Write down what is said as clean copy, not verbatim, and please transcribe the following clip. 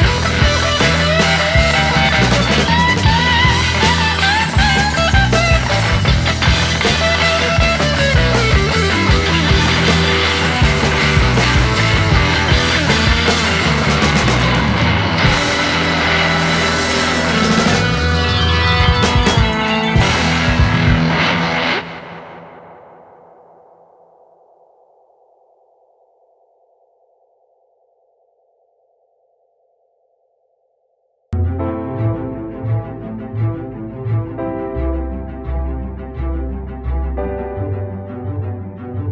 (no speech)